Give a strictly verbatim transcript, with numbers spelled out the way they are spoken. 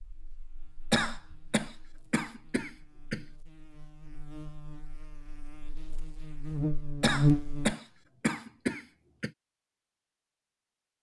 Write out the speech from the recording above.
(no speech)